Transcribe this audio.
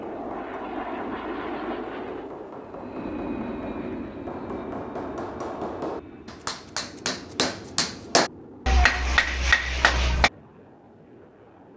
(no speech)